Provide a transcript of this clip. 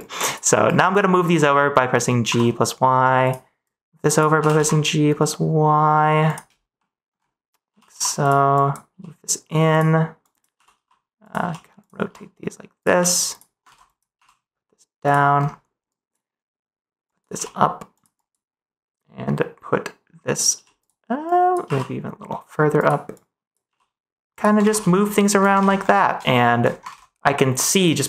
So now I'm going to move these over by pressing G plus Y. This over by pressing G plus Y. So move this in. Kind of rotate these like this. Put this down. Put this up. And put this maybe even a little further up. Kind of just move things around like that. And I can see just